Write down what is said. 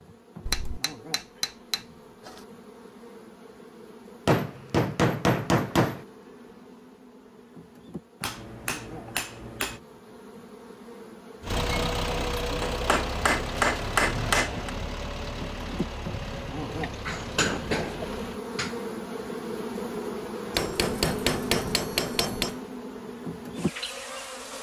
(no speech)